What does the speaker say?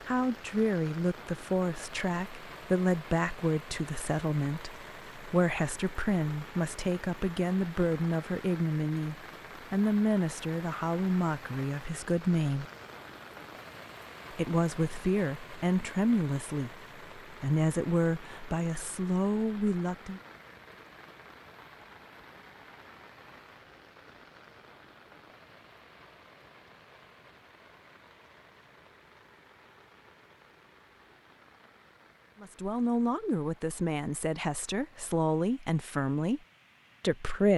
How dreary looked the forest track that led backward to the settlement, where Hester Prynne must take up again the burden of her ignominy, and the minister the hollow mockery of his good name. It was with fear and tremulously, and as it were by a slow, reluctant "Must dwell no longer with this man," said Hester, slowly and firmly. Mr. Prynne